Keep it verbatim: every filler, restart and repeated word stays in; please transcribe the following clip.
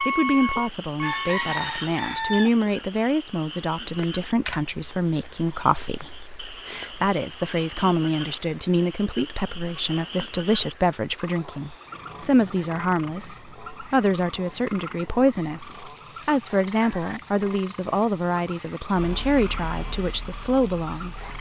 It would be impossible in the space at our command to enumerate the various modes adopted in different countries for making coffee. That is the phrase commonly understood to mean the complete preparation of this delicious beverage for drinking. Some of these are harmless, others are to a certain degree poisonous, as for example are the leaves of all the varieties of the plum and cherry tribe to which the sloe belongs.